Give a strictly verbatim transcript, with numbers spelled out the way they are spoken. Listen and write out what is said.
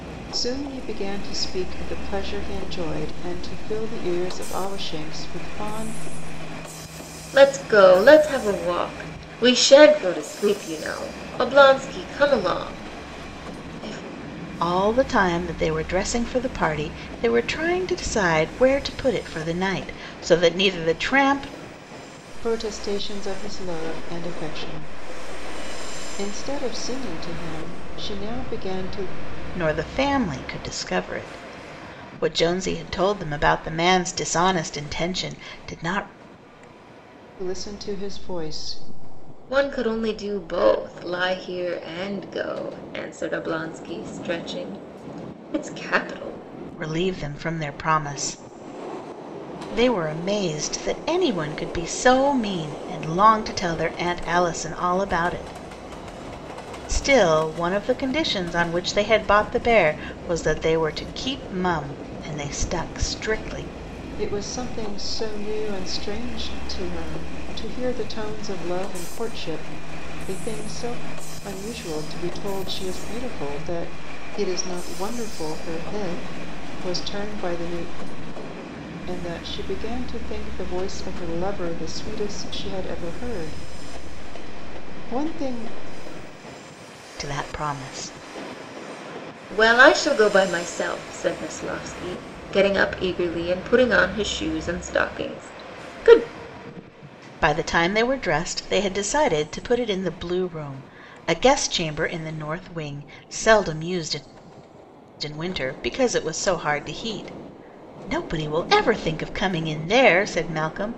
Soon he began to speak of the pleasure he enjoyed, and to fill the ears of Awashanks with fond "Let's go, let's have a walk. We shan't go to sleep, you know. Oblonsky, come along." All the time that they were dressing for the party, they were trying to decide where to put it for the night, so that neither the tramp protestations of his love and affection, instead of singing to him, she now began to nor the family could discover it. What Jonesy had told them about the man's dishonest intention did not listen to his voice. "One could only do both, lie here and go," answered Oblonsky, stretching. "It's capital." Relieve them from their promise. They were amazed that anyone could be so mean, and longed to tell their Aunt Allison all about it. Still, one of the conditions on which they had bought the bear was that they were to keep mum, and they stuck strictly. It was something so new and strange to her to hear the tones of love and courtship, a thing so unusual to be told she was beautiful, that it is not wonderful her head was turned by the new, and that she began to think the voice of her lover the sweetest she had ever heard. One thing to that promise. "Well, I shall go by myself," said Veslovsky, getting up eagerly and putting on his shoes and stockings. "Good." By the time they were dressed, they had decided to put it in the blue room, a guest chamber in the north wing, seldom used in winter because it was so hard to heat. "Nobody will ever think of coming in there," said Malcolm.